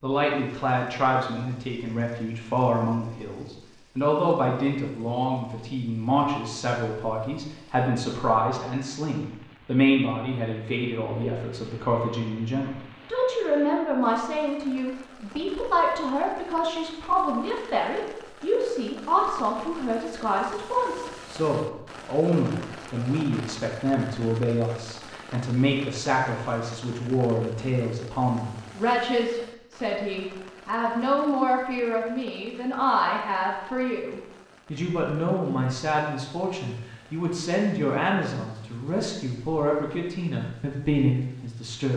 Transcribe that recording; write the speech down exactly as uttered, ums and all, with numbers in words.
The lightly clad tribesmen had taken refuge far among the hills, and although by dint of long, fatiguing marches several parties had been surprised and slain, the main body had evaded all the efforts of the Carthaginian general. Don't you remember my saying to you, be polite to her because she's probably a fairy? You see, I saw through her disguise at once. So, only can we expect them to obey us, and to make the sacrifices which war entails upon them. Wretches, said he, have no more fear of me than I have for you. Did you but know my sad misfortune, you would send your Amazons to rescue poor Abricotina. The beginning is disturbed.